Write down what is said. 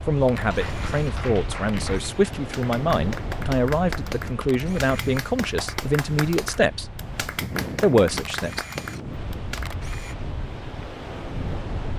From long habit, a train of thoughts ran so swiftly through my mind that I arrived at the conclusion without being conscious of intermediate steps. There were such steps.